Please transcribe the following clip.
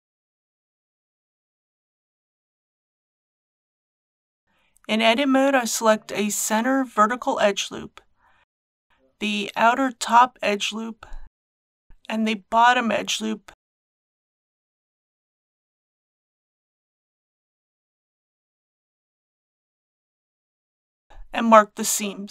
In edit mode, I select a center vertical edge loop, the outer top edge loop, and the bottom edge loop. And mark the seams.